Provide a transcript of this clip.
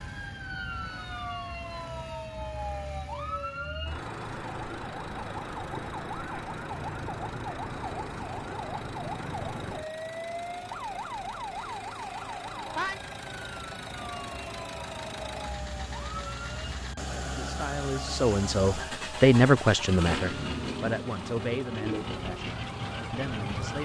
Style is so-and-so. They never question the matter, but at once obey the mandate of fashion. Then,